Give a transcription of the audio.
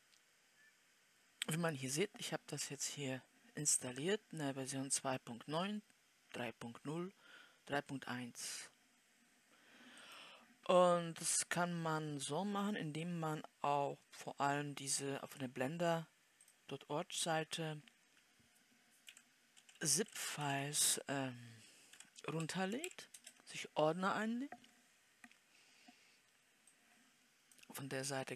Wie man hier sieht, ich habe das jetzt hier installiert in der Version 2.9, 3.0, 3.1. Und das kann man so machen, indem man auch vor allem diese auf der Blender.org-Seite ZIP-Files runterlädt, sich Ordner einlegt. Von der Seite